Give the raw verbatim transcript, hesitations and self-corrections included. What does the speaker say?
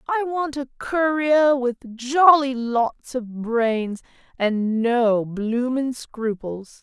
I want a courier with jolly lots of brains and no bloomin' scruples.